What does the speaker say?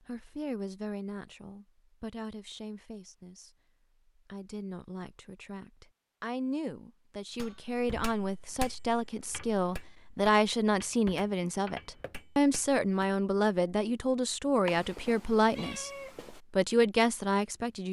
Her fear was very natural, but out of shamefacedness, I did not like to retract. I knew that she would carry it on with such delicate skill that I should not see any evidence of it. I am certain, my own beloved, that you told a story out of pure politeness, but you had guessed that I expected you